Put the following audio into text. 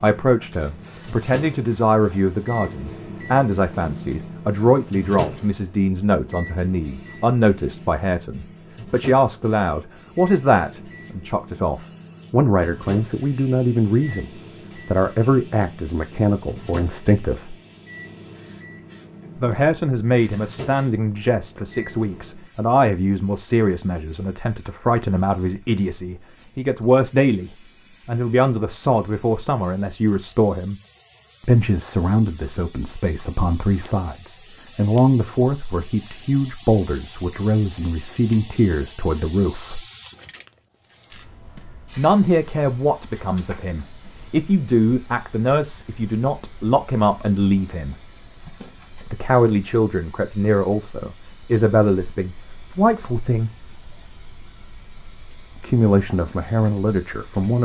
I approached her, pretending to desire a view of the garden, and, as I fancied, adroitly dropped Mrs. Dean's note onto her knee, unnoticed by Hareton. But she asked aloud, "What is that?" and chucked it off. One writer claims that we do not even reason, that our every act is mechanical or instinctive. Though Hareton has made him a standing jest for 6 weeks, and I have used more serious measures and attempted to frighten him out of his idiocy, he gets worse daily, and he'll be under the sod before summer unless you restore him. Benches surrounded this open space upon 3 sides, and along the 4th were heaped huge boulders which rose in receding tiers toward the roof. None here care what becomes of him. If you do, act the nurse. If you do not, lock him up and leave him. The cowardly children crept nearer also, Isabella lisping, "Frightful thing." Accumulation of Maharan literature from one